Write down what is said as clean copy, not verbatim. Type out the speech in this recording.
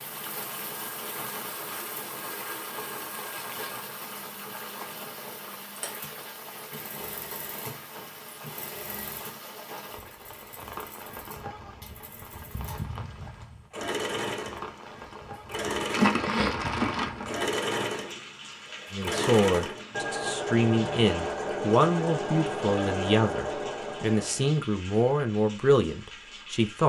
Sword streaming in. One more beautiful than the other, and the scene grew more and more brilliant. She thought